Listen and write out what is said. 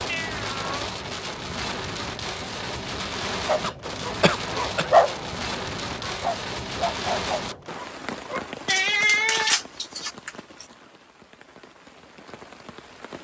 (no speech)